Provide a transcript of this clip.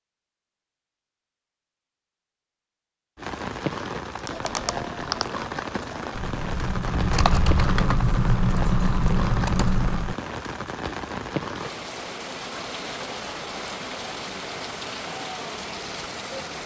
(no speech)